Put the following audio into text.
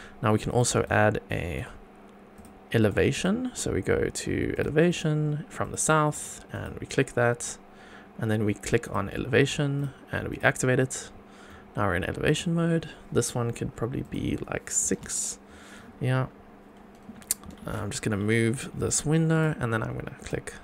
Now we can also add a elevation. So we go to elevation from the south and we click that, and then we click on elevation and we activate it. Now we're in elevation mode. This one could probably be like 6. Yeah. I'm just going to move this window, and then I'm going to click